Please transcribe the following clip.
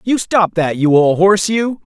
You stop that, you old horse, you!